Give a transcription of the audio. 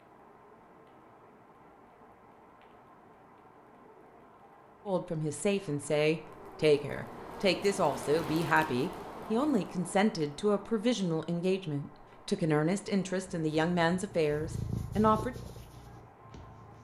Pulled from his safe and say, "Take her. Take this also, be happy." He only consented to a provisional engagement, took an earnest interest in the young man's affairs, and offered